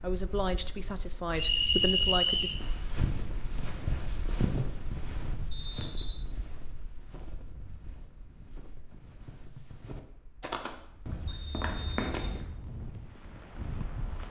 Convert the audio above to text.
I was obliged to be satisfied with the little I could